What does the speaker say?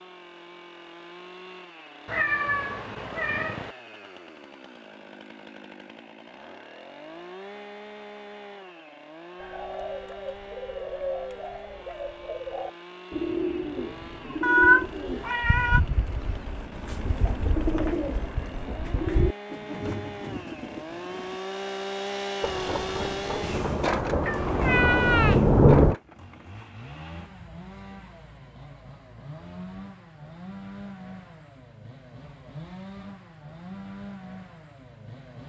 (no speech)